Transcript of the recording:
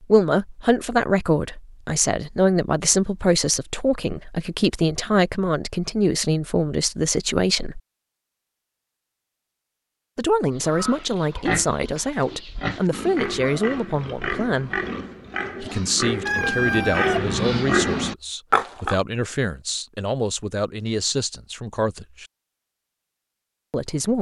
"Wilma, hunt for that record," I said, knowing that by the simple process of talking, I could keep the entire command continuously informed as to the situation. The dwellings are as much alike inside as out, and the furniture is all upon one plan. He conceived and carried it out from his own resources, without interference, and almost without any assistance from Carthage. It is one